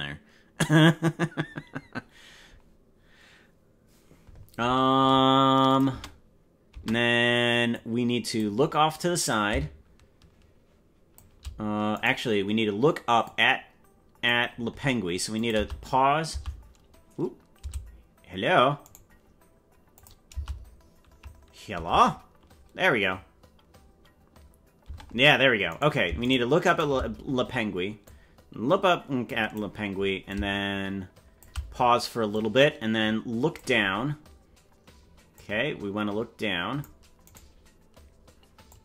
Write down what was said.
there. Then we need to look off to the side. Actually, we need to look up at Lepengui, so we need to pause. Oop. Hello? Hello? There we go. Yeah, there we go. Okay, we need to look up at Lepengui. Look up at Lepengui, and then pause for a little bit, and then look down. Okay, we want to look down.